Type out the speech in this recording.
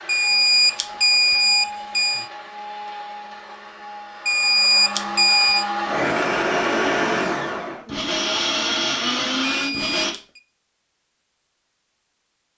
(no speech)